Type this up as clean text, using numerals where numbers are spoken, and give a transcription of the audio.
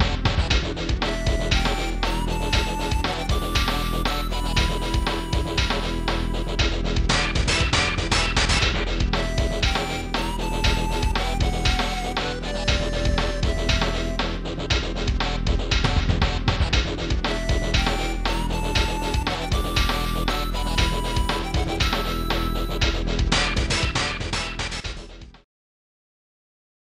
(no speech)